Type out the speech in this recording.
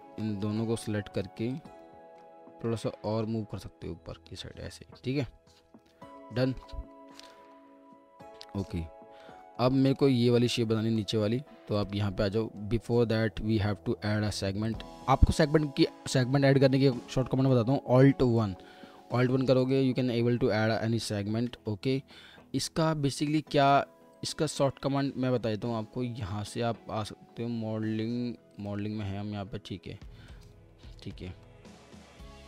इन दोनों को सिलेक्ट करके थोड़ा सा और मूव कर सकते हो ऊपर की साइड ऐसे, ठीक है। Done, okay. अब मेरे को ये वाली शेप बनानी नीचे वाली, तो आप यहाँ पे आ जाओ। Before that we have to add a segment. आपको सेगमेंट ऐड करने की शॉर्ट कमेंट बताता हूँ, Alt 1 करोगे, you can able to add any segment, okay. इसका बेसिकली क्या, इसका शॉर्ट कमांड मैं बता देता हूँ आपको। यहाँ से आप आ सकते हो, मॉडलिंग में है हम यहाँ पे, ठीक है।